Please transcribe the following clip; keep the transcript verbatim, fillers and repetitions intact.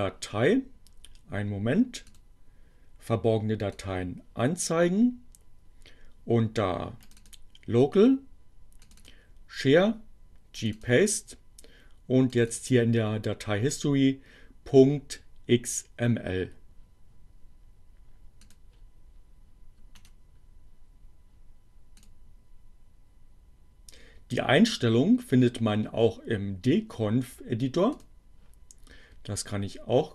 Datei. Einen Moment. Verborgene Dateien anzeigen. Und da Local, Share, gpaste und jetzt hier in der Datei History .xml. Die Einstellung findet man auch im dconf-Editor. Das kann ich auch